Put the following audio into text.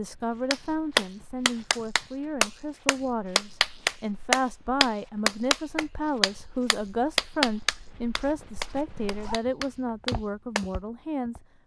discovered a fountain sending forth clear and crystal waters, and fast by a magnificent palace whose august front impressed the spectator that it was not the work of mortal hands,